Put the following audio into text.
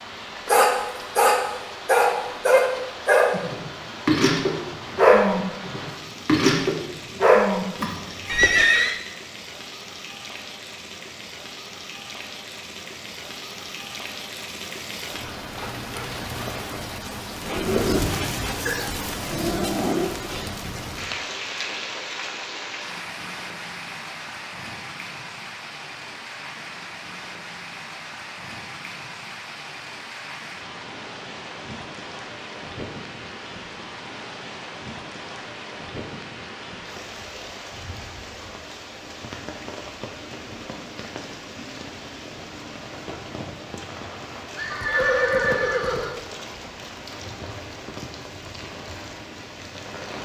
(no speech)